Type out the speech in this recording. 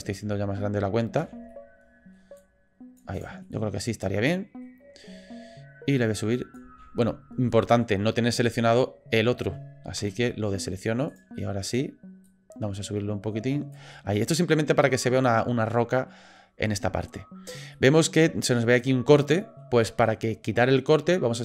Estoy haciendo ya más grande la cuenta. Ahí va, yo creo que así estaría bien. Y le voy a subir. Bueno, importante, no tener seleccionado el otro. Así que lo deselecciono. Y ahora sí, vamos a subirlo un poquitín. Ahí, esto simplemente para que se vea una roca en esta parte. Vemos que se nos ve aquí un corte. Pues para que quitar el corte, vamos a